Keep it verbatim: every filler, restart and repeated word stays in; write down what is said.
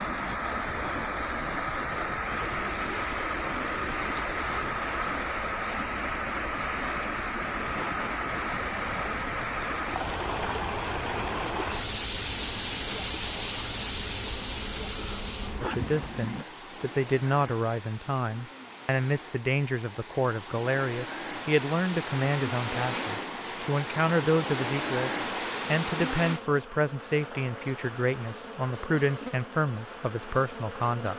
The distance, but they did not arrive in time, and amidst the dangers of the court of Galerius, he had learned to command his own passions, to encounter those of his equals, and to depend for his present safety and future greatness on the prudence and firmness of his personal conduct.